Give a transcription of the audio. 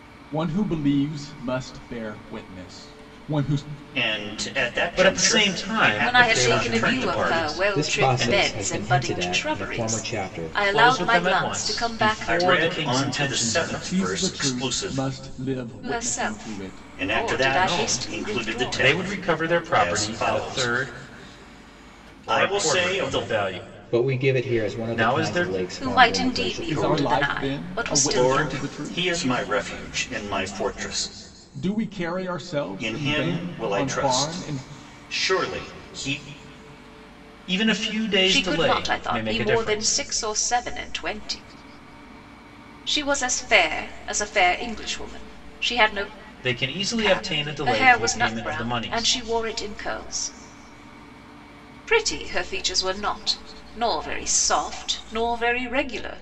One who believes must bear witness. One who's... And at that but at the same time, when I had taken a view of her well-trimmed beds and budding shrubberies, I allowed my glance to come back to her. On to the 7th verse exclusive to herself. And after that, included the 10th. They would recover their property at a third. I will say of the value. But we give it here as one of the kinds of lakes. Who might indeed be older than I, but was still Lord, he is my refuge and my fortress. Do we carry ourselves in him will I trust? Surely he... Even a few days delay could not, I thought, be more than 6 or 7 and 20. She was as fair as a fair Englishwoman. She had no... They can easily obtain a delay for payment of the money. And she wore it in curls. Pretty her features were not, nor very soft, nor very regular.